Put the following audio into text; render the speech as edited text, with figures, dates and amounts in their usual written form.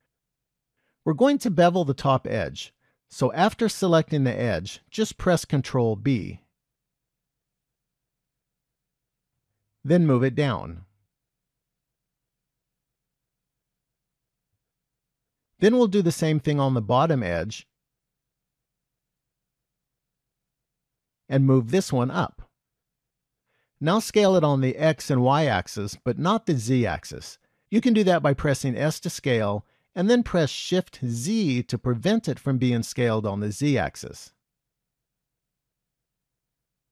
We're going to bevel the top edge, so after selecting the edge, just press Ctrl B. Then move it down. Then we'll do the same thing on the bottom edge and move this one up. Now scale it on the X and Y axis, but not the Z axis. You can do that by pressing S to scale, and then press Shift-Z to prevent it from being scaled on the Z axis.